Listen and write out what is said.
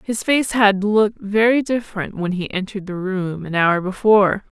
His face had looked very different when he entered the room an hour before.